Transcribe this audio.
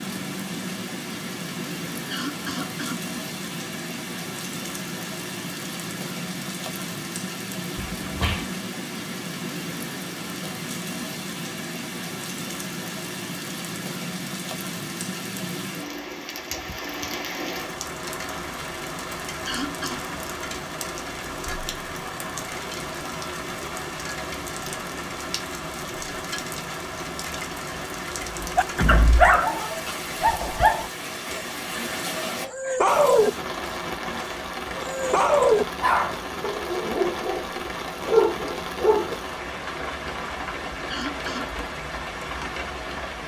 (no speech)